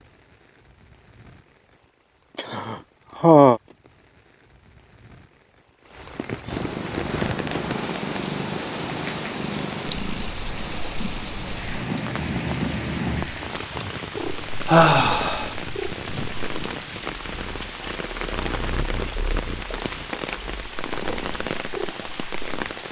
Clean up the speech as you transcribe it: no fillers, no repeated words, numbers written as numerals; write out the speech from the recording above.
Huh.